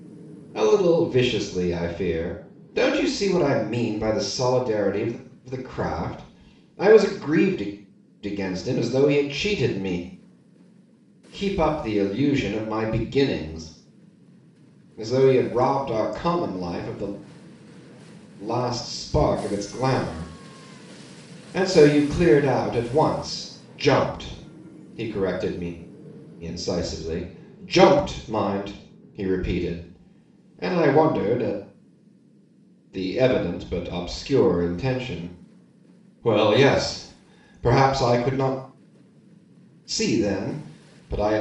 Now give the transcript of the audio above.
A little viciously, I fear. Don't you see what I mean by the solidarity of the craft? I was aggrieved against him as though he had cheated me. Keep up the illusion of my beginnings. As though he had robbed our common life of the last spark of its glamour. And so you cleared out at once. Jumped, he corrected me incisively. Jumped, mind, he repeated. And I wondered at the evident but obscure intention. Well, yes, perhaps I could not see then, but I